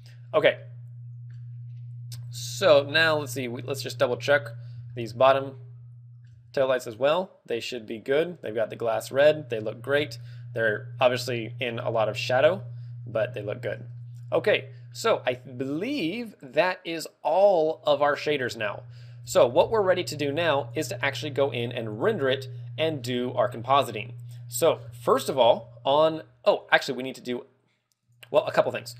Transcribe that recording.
Okay. So now let's see. Let's just double check these bottom taillights as well. They should be good. They've got the glass red. They look great. They're obviously in a lot of shadow, but they look good. Okay, so I believe that is all of our shaders now. So what we're ready to do now is to actually go in and render it and do our compositing. So first of all, actually we need to do, well, a couple things.